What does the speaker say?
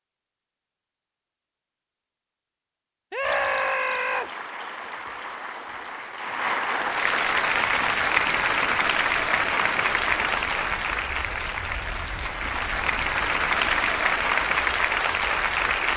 (no speech)